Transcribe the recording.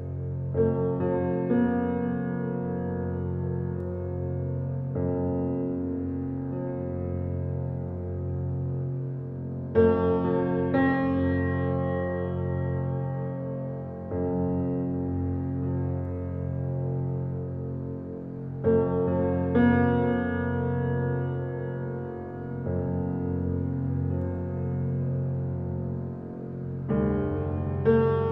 (no speech)